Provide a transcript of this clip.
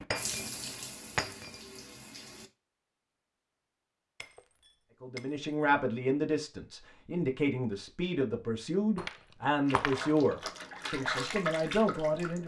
Diminishing rapidly in the distance, indicating the speed of the pursued and the pursuer. Think system, and I don't want it into